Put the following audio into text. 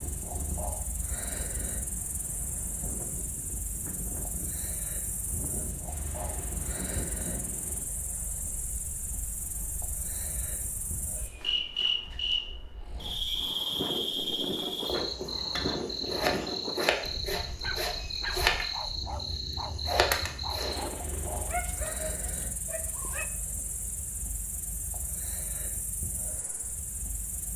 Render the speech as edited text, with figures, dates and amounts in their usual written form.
(no speech)